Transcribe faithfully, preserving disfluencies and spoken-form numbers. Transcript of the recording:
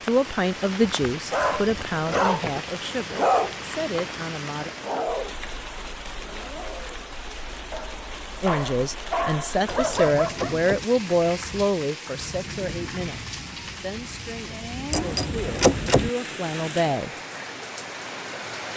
To a pint of the juice, put a pound and a half of sugar. Set it on a moderate oranges and set the syrup where it will boil slowly for six or eight minutes. Then strain it until clear through a flannel bag.